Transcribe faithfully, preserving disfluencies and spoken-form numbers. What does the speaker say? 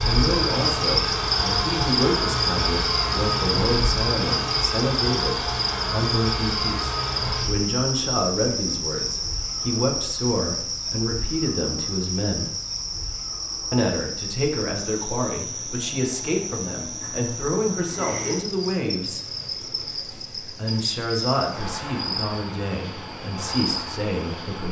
And know also that he who wrote this tablet was the Lord Solomon, son of David, Comfort and Peace. When Janshah read these words, he wept sore, and repeated them to his men, and at her to take her as their quarry, but she escaped from them, and throwing herself into the waves. And Shahrazad perceived the dawn of day, and ceased saying her